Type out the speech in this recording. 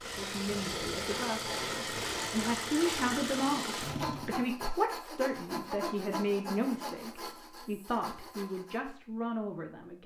and had fully counted them all. But to be quite certain that he had made no mistake, he thought he would just run over them again.